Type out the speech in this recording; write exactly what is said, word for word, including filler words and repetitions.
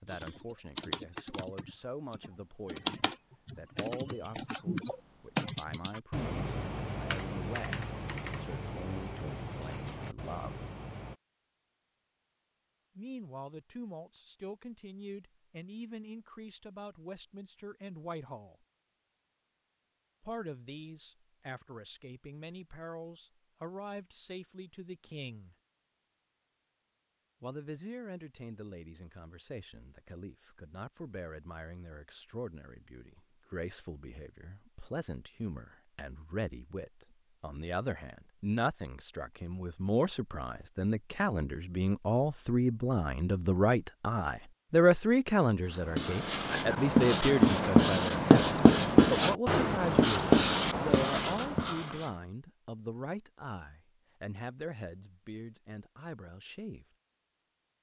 That unfortunate creature had swallowed so much of the porridge that all the obstacles which, by my prudence, I had in the way, served only to inflame her love. Meanwhile the tumults still continued, and even increased about Westminster and Whitehall. Part of these, after escaping many perils, arrived safely to the king. While the vizier entertained the ladies in conversation, the caliph could not forbear admiring their extraordinary beauty, graceful behaviour, pleasant humour, and ready wit. On the other hand, nothing struck him with more surprise than the calenders being all three blind of the right eye. There are three calenders at our gate, at least they appear to be so by their appearance. But what will surprise you is, they are all three blind of the right eye, and have their heads, beards, and eyebrows shaved.